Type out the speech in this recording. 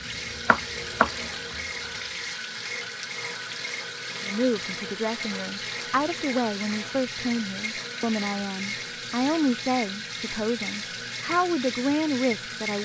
I moved into the dressing room, out of the way when we first came here. Woman I am. I only say, supposing. How would the grand risk that I